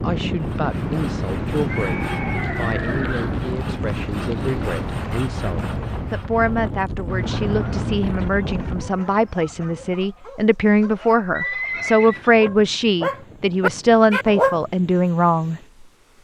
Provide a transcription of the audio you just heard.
I should but insult your grief by any lengthy expressions of regret and sorrow. But for a month afterwards she looked to see him emerging from some by-place in the city and appearing before her. So afraid was she that he was still unfaithful and doing wrong.